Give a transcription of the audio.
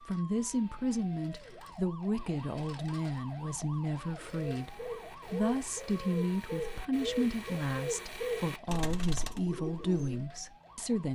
From this imprisonment, the wicked old man was never freed. Thus did he meet with punishment at last for all his evil doings.